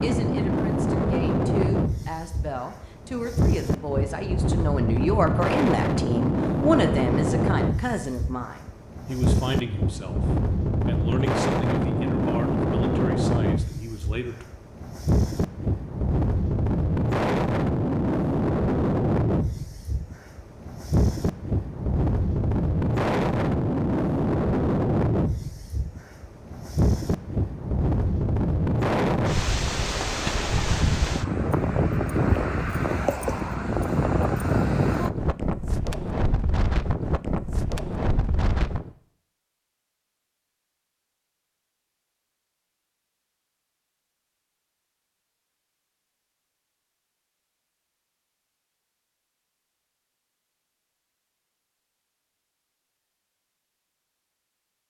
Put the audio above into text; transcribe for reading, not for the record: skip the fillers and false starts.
Isn't it a Princeton game, too? Asked Belle. 2 or 3 of the boys I used to know in New York are in that team. One of them is a kind of cousin of mine. He was finding himself and learning something of the inner art of military science that he was later